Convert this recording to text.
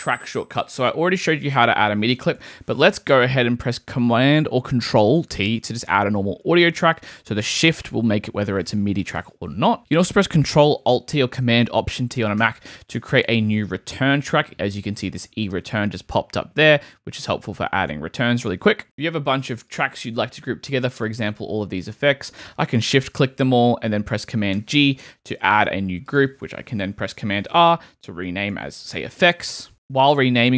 track shortcuts. So I already showed you how to add a MIDI clip, but let's go ahead and press Command or Control T to just add a normal audio track. So the shift will make it whether it's a MIDI track or not. You can also press Control Alt T or Command Option T on a Mac to create a new return track. As you can see, this E-return just popped up there, which is helpful for adding returns really quick. If you have a bunch of tracks you'd like to group together, for example, all of these effects, I can shift click them all and then press Command G to add a new group, which I can then press Command R to rename as, say, effects. While renaming